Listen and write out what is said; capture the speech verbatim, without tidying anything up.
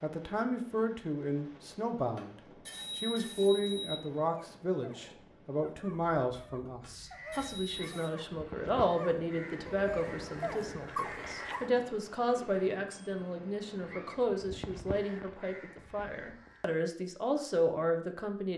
At the time referred to in Snowbound, she was boarding at the Rocks Village, about two miles from us. Possibly she was not a smoker at all, but needed the tobacco for some medicinal purpose. Her death was caused by the accidental ignition of her clothes as she was lighting her pipe at the fire. These also are of the company